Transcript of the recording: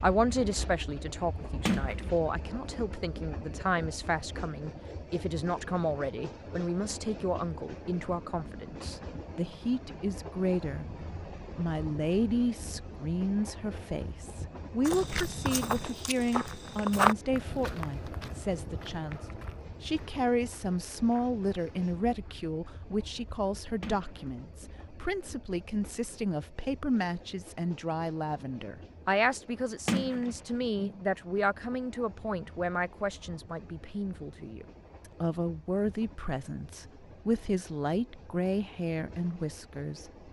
I wanted especially to talk with you tonight, for I cannot help thinking that the time is fast coming, if it has not come already, when we must take your uncle into our confidence. The heat is greater. My lady screens her face. We will proceed with the hearing on Wednesday fortnight, says the chancellor. She carries some small litter in a reticule which she calls her documents, principally consisting of paper matches and dry lavender. I asked because it seems to me that we are coming to a point where my questions might be painful to you. Of a worthy presence, with his light gray hair and whiskers,